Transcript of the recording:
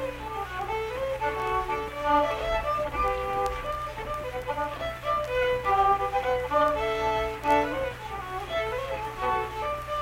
(no speech)